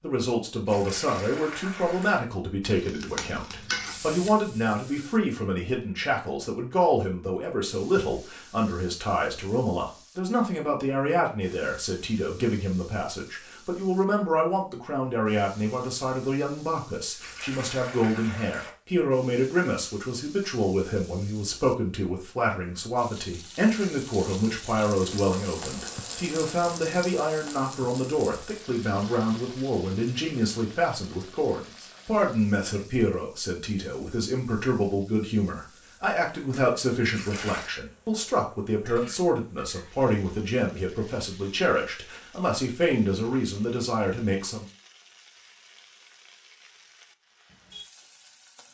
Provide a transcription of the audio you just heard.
The results to Baldassare were too problematical to be taken into account. But he wanted now to be free from any hidden shackles that would gall him, though ever so little, under his ties to Romola. "There's nothing about the Ariadne there," said Tito, giving him the passage. "But you will remember I want the crowned Ariadne by the side of the young Bacchus. She must have golden hair." Piero made a grimace which was habitual with him when he was spoken to with flattering suavity. Entering the court on which Piero's dwelling opened, Tito found the heavy iron knocker on the door thickly bound round with wool and ingeniously fastened with cords. "Pardon, Messer Piero," said Tito, with his imperturbable good humour. "I acted without sufficient reflection." Struck with the apparent sordidness of parting with the gem he had professedly cherished, unless he feigned as a reason the desire to make some